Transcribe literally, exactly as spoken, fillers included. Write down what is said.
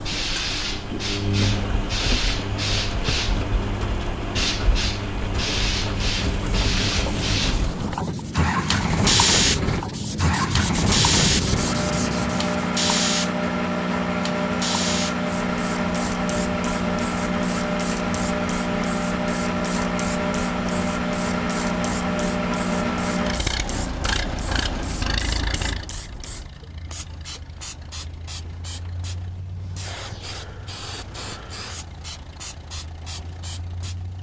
(no speech)